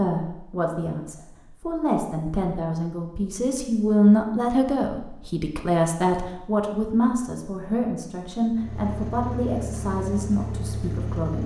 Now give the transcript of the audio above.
was the answer. For less than 10,000 gold pieces he will not let her go. He declares that, what with masters for her instruction and for bodily exercises, not to speak of clothing.